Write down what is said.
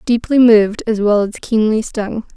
deeply moved as well as keenly stung.